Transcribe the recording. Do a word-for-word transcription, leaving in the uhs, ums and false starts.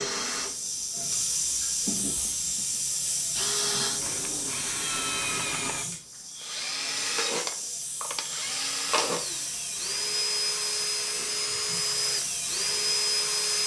(no speech)